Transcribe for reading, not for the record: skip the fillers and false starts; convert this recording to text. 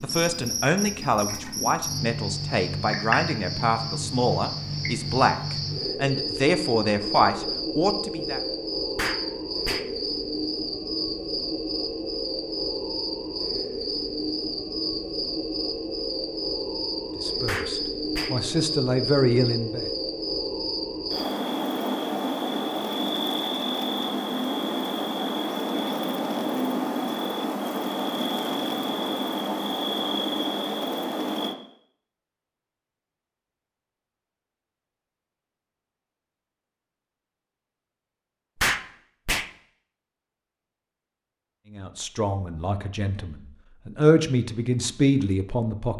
The first and only colour which white metals take by grinding their particles smaller is black, and therefore their white ought to be that. Dispersed. My sister lay very ill in bed. Out strong and like a gentleman, and urged me to begin speedily upon the pocket.